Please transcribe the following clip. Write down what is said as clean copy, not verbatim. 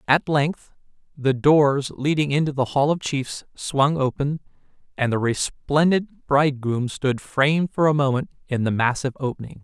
At length, the doors leading into the Hall of Chiefs swung open, and the resplendent bridegroom stood framed for a moment in the massive opening.